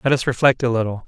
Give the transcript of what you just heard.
Let us reflect a little.